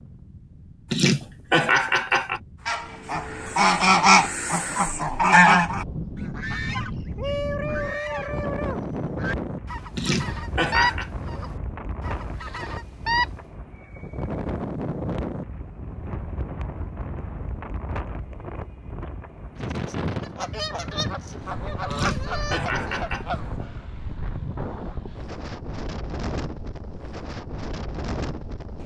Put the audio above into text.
(no speech)